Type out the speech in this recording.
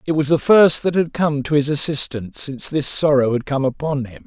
It was the first that had come to his assistance since this sorrow had come upon him.